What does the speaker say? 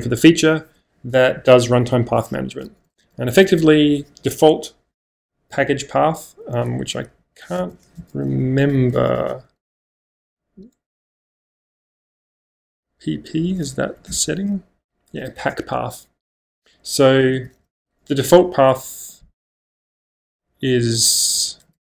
for the feature that does runtime path management. And effectively, default package path, which I can't remember. PP, is that the setting? Yeah, pack path. So the default path is